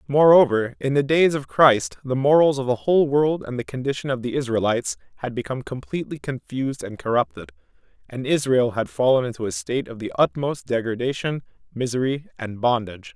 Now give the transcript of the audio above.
Moreover, in the days of Christ, the morals of the whole world and the condition of the Israelites had become completely confused and corrupted, and Israel had fallen into a state of the utmost degradation, misery, and bondage.